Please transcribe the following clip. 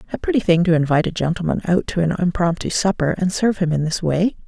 A pretty thing to invite a gentleman out to an impromptu supper and serve him in this way.